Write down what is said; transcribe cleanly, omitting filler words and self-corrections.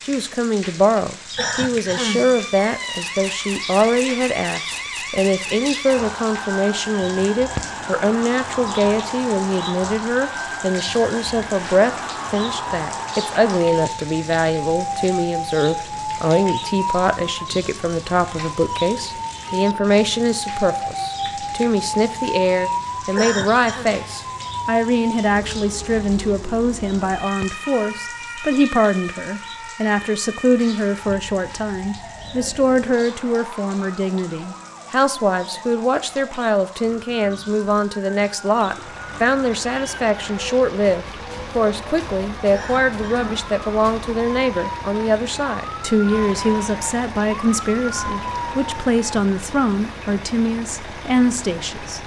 She was coming to borrow. He was as sure of that as though she already had asked, and if any further confirmation were needed, her unnatural gaiety when he admitted her, and the shortness of her breath, finished that. "It's ugly enough to be valuable," Toomey observed, eyeing the teapot as she took it from the top of the bookcase. "The information is superfluous." Toomey sniffed the air and made a wry face. Irene had actually striven to oppose him by armed force, but he pardoned her, and after secluding her for a short time, restored her to her former dignity. Housewives who had watched their pile of tin cans move on to the next lot found their satisfaction short-lived, for as quickly they acquired the rubbish that belonged to their neighbor on the other side. 2 years he was upset by a conspiracy, which placed on the throne Artemius Anastasius.